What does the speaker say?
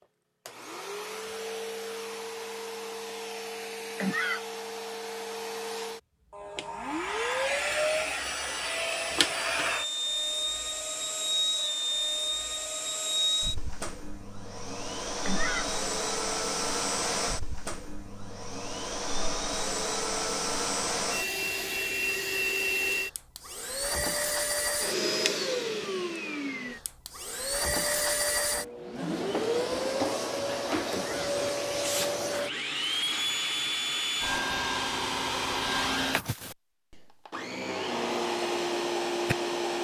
(no speech)